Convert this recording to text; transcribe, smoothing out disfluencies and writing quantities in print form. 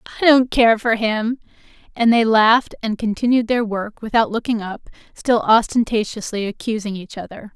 I don't care for him." And they laughed and continued their work without looking up, still ostentatiously accusing each other.